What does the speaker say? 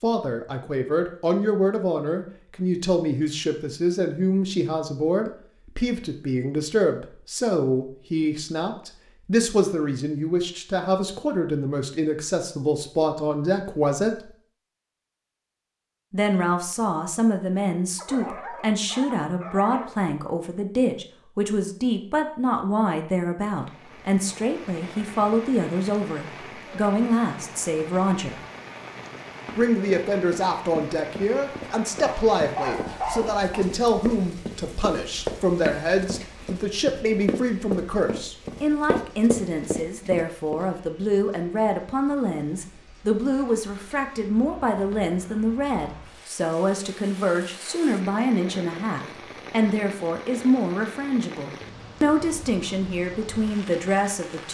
"Father," I quavered, "on your word of honour, can you tell me whose ship this is and whom she has aboard?" Peeved at being disturbed. "So," he snapped, "this was the reason you wished to have us quartered in the most inaccessible spot on deck, was it?" Then Ralph saw some of the men stoop and shoot out a broad plank over the ditch, which was deep but not wide thereabout, and straightway he followed the others over, going last save Roger. "Bring the offenders aft on deck here, and step lively, so that I can tell whom to punish from their heads, that the ship may be freed from the curse." In like incidences, therefore, of the blue and red upon the lens, the blue was refracted more by the lens than the red, so as to converge sooner by 1.5 inches, and therefore is more refrangible. No distinction here between the dress of the